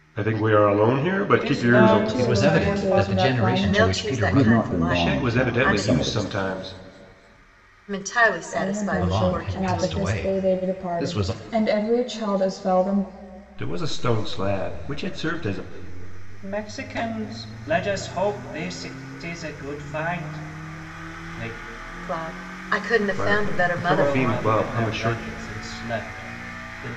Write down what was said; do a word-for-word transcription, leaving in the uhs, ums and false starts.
I think we are alone here, but keep your ears open. It was evident that the generation to which Peter ran, the shed was evidently used sometimes. I'm entirely satisfied with your work. This was, and every child is seldom. There was a stone slab, which had served as a... Mexicans, let us hope this is a good find. Like, Claude, I couldn't have found a better mother. From a fiend above, I'm assured.